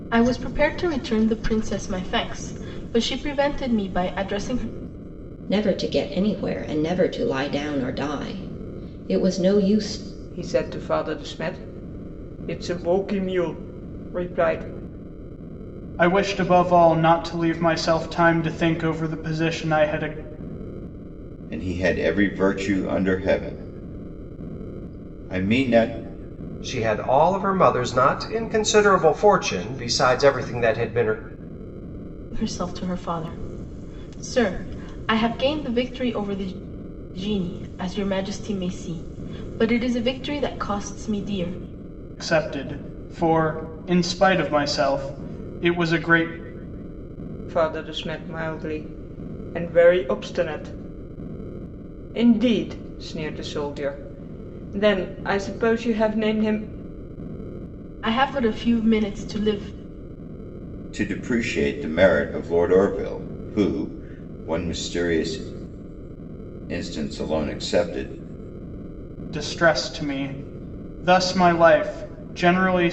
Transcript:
I was prepared to return the princess my thanks, but she prevented me by addressing her. Never to get anywhere, and never to lie down or die. It was no use, he said to Father De Smet. It's a bulky mule, replied. I wished above all not to leave myself time to think over the position I had. And he had every virtue under heaven. I mean that she had all of her mother's not inconsiderable fortune, besides everything that had been herself to her father. Sir, I have gained the victory over the genie, as your majesty may see, but it is a victory that costs me dear. Accepted, for, in spite of myself, it was a great... Father De Smet mildly, and very obstinate. Indeed, sneered the soldier. Then, I suppose you have named him... I have but a few minutes to live. To depreciate the merit of Lord Orville, who, one mysterious instance alone excepted, distress to me. Thus my life, generally